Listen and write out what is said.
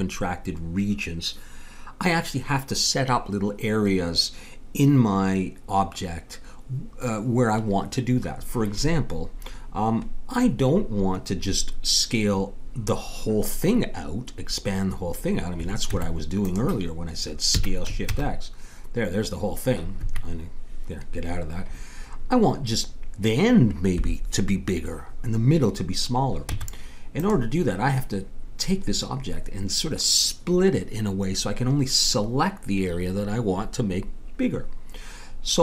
contracted regions, I actually have to set up little areas in my object where I want to do that. For example, I don't want to just scale the whole thing out, expand the whole thing out. I mean, that's what I was doing earlier when I said scale Shift X. There's the whole thing. There, get out of that. I want just the end maybe to be bigger and the middle to be smaller. In order to do that, I have to take this object and sort of split it in a way so I can only select the area that I want to make bigger.